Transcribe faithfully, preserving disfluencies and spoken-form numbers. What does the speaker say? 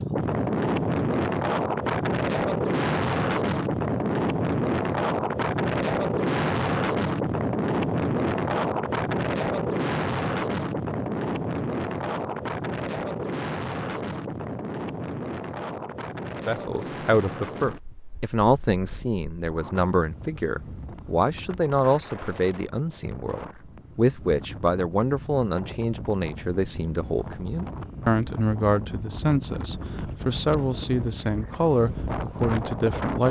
Vessels out of the first. If in all things seen there was number and figure, why should they not also pervade the unseen world, with which by their wonderful and unchangeable nature they seem to hold communion? In regard to the senses, for several see the same color according to different light